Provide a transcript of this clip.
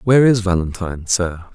Where is Valentine, sir?